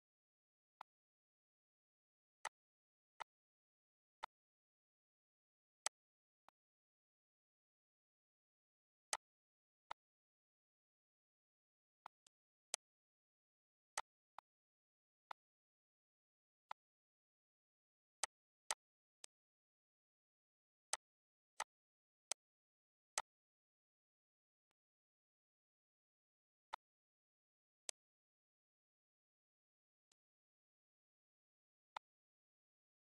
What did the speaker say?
(no speech)